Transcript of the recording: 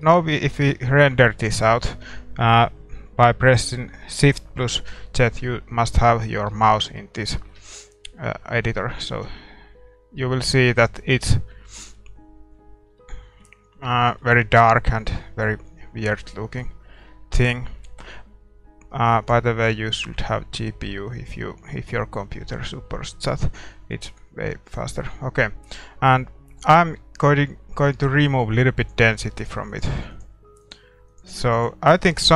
Now if we render this out by pressing Shift plus Z, you must have your mouse in this editor. So you will see that it's very dark and very weird looking thing. By the way, you should have GPU if your computer supports that. It's way faster. Okay, and I'm going to remove a little bit density from it. So I think